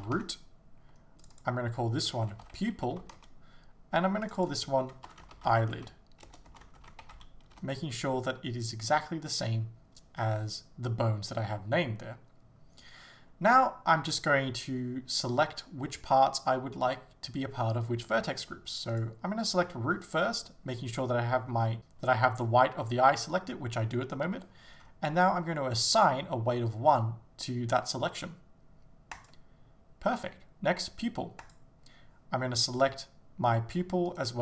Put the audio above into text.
root. I'm going to call this one pupil, and I'm going to call this one eyelid, making sure that it is exactly the same as the bones that I have named there. Now I'm just going to select which parts I would like to be a part of which vertex groups. So I'm going to select root first, making sure that I have the white of the eye selected, which I do at the moment. And now I'm going to assign a weight of 1 to that selection. Perfect. Next, pupil. I'm going to select my pupil as well.